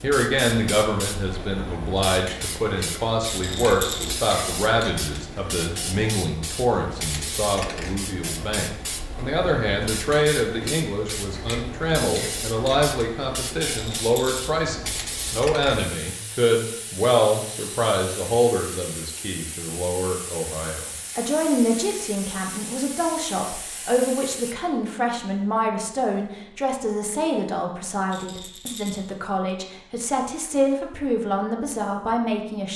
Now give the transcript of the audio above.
Here again, the government has been obliged to put in costly work to stop the ravages of the mingling torrents in the soft alluvial bank. On the other hand, the trade of the English was untrammeled, and a lively competition lowered prices. No enemy could well surprise the holders of this key to the lower Ohio. Adjoining the gypsy encampment was a doll shop, over which the cunning freshman Myra Stone, dressed as a sailor doll, presided. The president of the college had set his seal of approval on the bazaar by making a